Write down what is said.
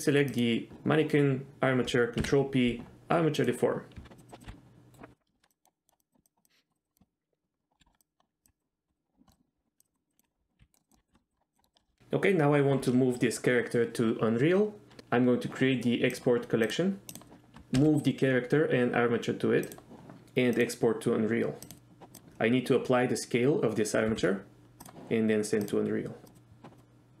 select the mannequin armature, Control P, armature deform. Okay, now I want to move this character to Unreal. I'm going to create the export collection, move the character and armature to it, and export to Unreal. I need to apply the scale of this armature and then send to Unreal.